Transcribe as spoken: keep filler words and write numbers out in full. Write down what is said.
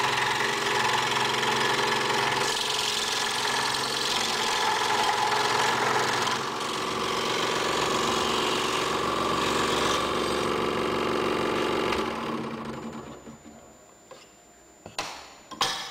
(no speech)